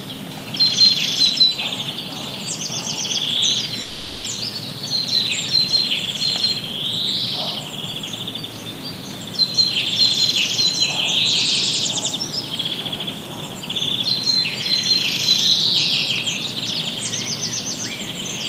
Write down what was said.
(no speech)